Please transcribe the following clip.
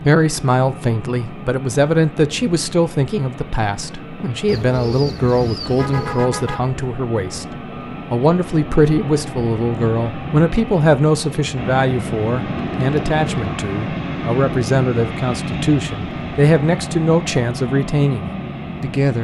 Mary smiled faintly, but it was evident that she was still thinking of the past, when she had been a little girl with golden curls that hung to her waist. A wonderfully pretty, wistful little girl, when a people have no sufficient value for, and attachment to, a representative constitution, they have next to no chance of retaining it. Together,